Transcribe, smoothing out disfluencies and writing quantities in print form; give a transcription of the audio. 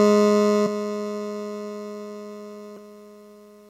(no speech)